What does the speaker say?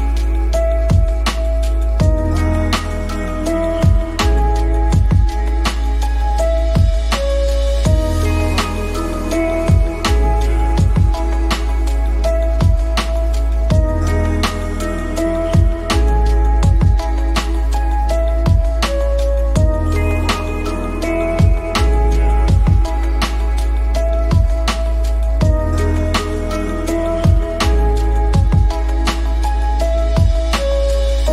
(no speech)